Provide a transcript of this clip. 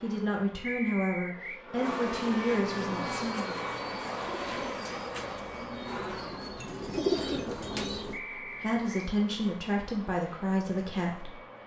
He did not return, however, and for 2 years was not seen again. Had his attention attracted by the cries of a cat.